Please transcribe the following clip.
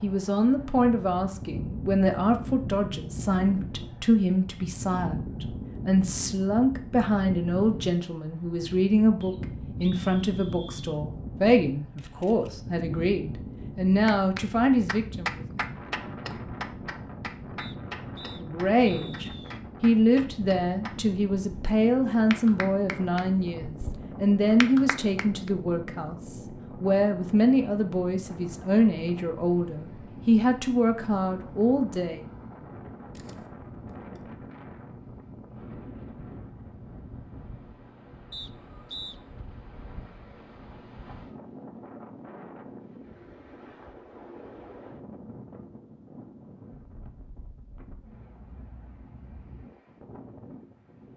He was on the point of asking when the Artful Dodger signed to him to be silent, and slunk behind an old gentleman who was reading a book in front of a bookstall. Fagin, of course, had agreed, and now to find his victim was rage. He lived there till he was a pale, handsome boy of 9 years, and then he was taken to the workhouse, where, with many other boys of his own age or older, he had to work hard all day.